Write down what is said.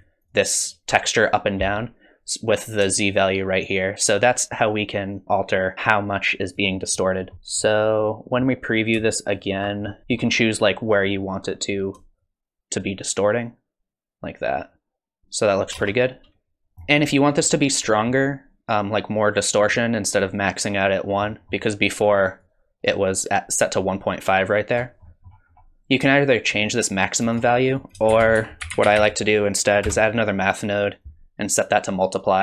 this texture up and down with the Z value right here. So that's how we can alter how much is being distorted. So when we preview this again, you can choose like where you want it to be distorting, like that. So that looks pretty good. And if you want this to be stronger, like more distortion instead of maxing out at 1, because before it was set to 1.5 right there, you can either change this maximum value, or what I like to do instead is add another math node and set that to multiply.